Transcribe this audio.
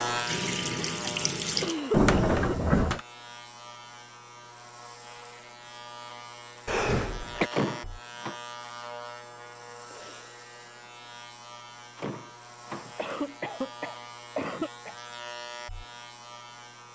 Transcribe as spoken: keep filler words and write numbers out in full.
(no speech)